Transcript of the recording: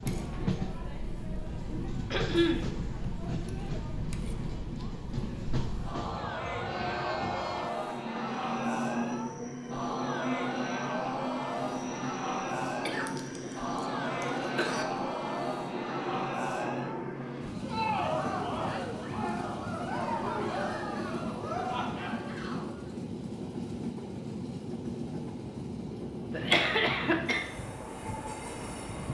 (no speech)